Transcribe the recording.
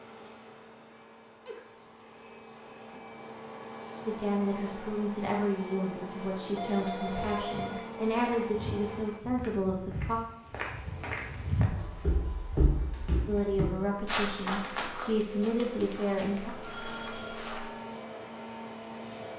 Began that her feelings had ever yielded to what she termed compassion, and added that she was so sensible of the possibility of a repetition, she had committed the affair entirely.